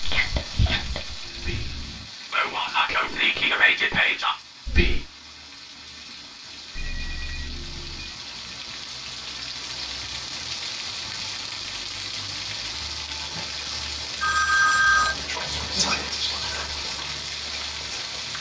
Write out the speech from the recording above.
B. Moana goes leaking of aged page. B.